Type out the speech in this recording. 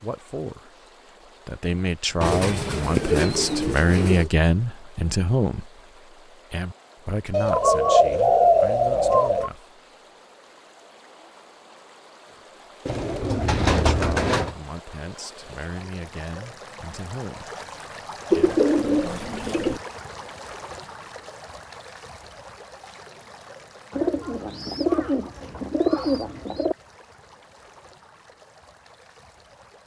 What for? That they may try, want thence to marry me again, and to whom? But I cannot, said she. I am not strong enough. A month hence to marry me again, and to whom?